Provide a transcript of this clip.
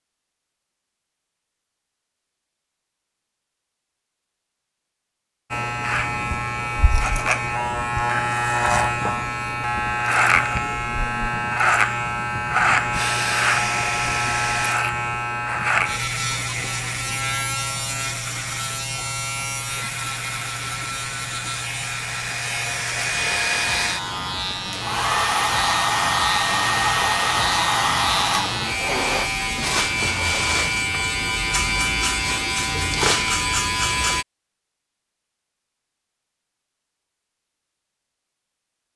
(no speech)